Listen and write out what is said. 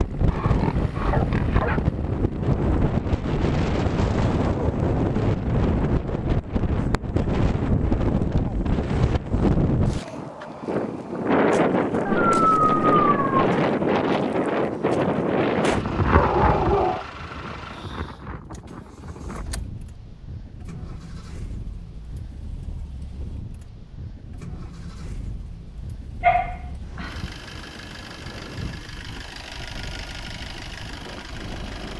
(no speech)